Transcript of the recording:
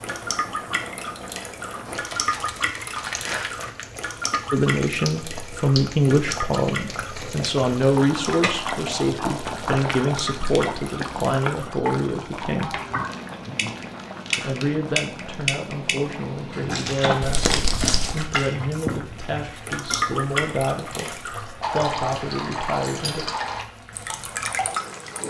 Elimination from the English Parliament, and saw no resource for safety than giving support to the declining authority of the king. Every event turned out unfortunately for his royal master, and threatened him with a catastrophe still more doubtful, while property retired into